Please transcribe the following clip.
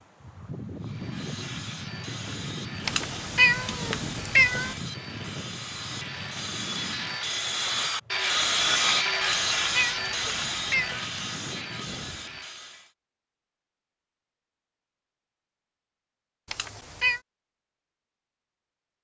(no speech)